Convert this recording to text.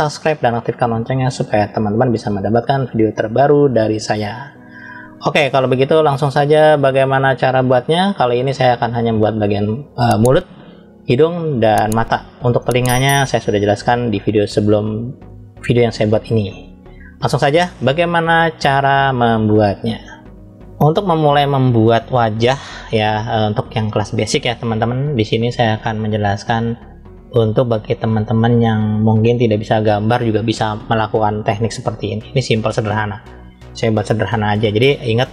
subscribe dan aktifkan loncengnya supaya teman-teman bisa mendapatkan video terbaru dari saya. Oke, kalau begitu langsung saja bagaimana cara buatnya. Kali ini saya akan hanya membuat bagian mulut, hidung, dan mata. Untuk telinganya saya sudah jelaskan di video sebelum video yang saya buat ini. Langsung saja bagaimana cara membuatnya. Untuk memulai membuat wajah ya, untuk yang kelas basic ya teman-teman, di sini saya akan menjelaskan untuk bagi teman-teman yang mungkin tidak bisa gambar juga bisa melakukan teknik seperti ini. Ini simpel sederhana. Saya buat sederhana aja. Jadi ingat